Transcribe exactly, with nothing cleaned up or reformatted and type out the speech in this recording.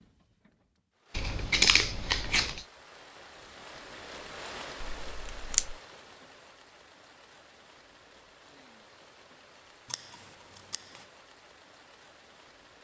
(no speech)